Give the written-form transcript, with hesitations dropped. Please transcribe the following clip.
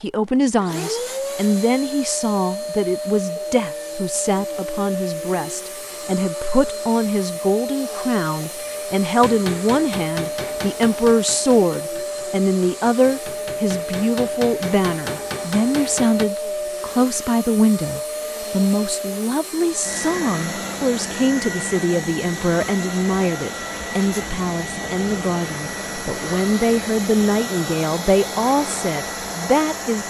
He opened his eyes, and then he saw that it was Death who sat upon his breast, and had put on his golden crown, and held in one hand the emperor's sword, and in the other his beautiful banner. Then there sounded, close by the window, the most lovely song. Travelers came to the city of the emperor and admired it, and the palace and the garden. But when they heard the nightingale, they all said, "That is